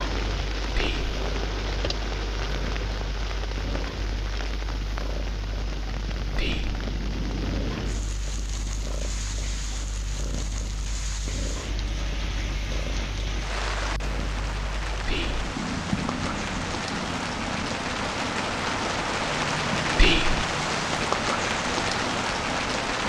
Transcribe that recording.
(no speech)